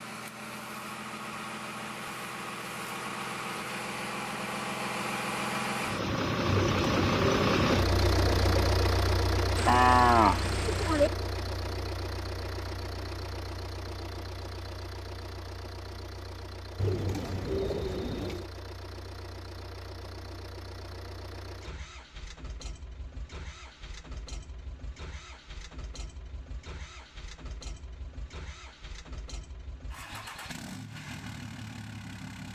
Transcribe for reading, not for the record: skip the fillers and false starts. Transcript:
(no speech)